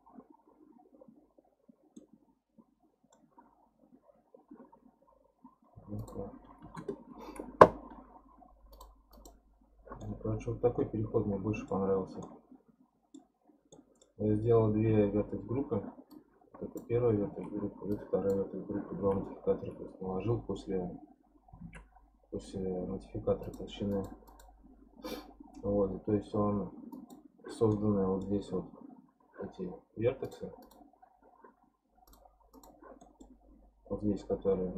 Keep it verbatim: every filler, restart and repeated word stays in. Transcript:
Короче, вот такой переход мне больше понравился. Я сделал две вертекс группы. Это первая вертекс группа, это вторая вертекс группа. Два модификатора то есть наложил после, после модификатора толщины. Вот, то есть он созданы вот здесь вот эти вертексы. Вот здесь, которые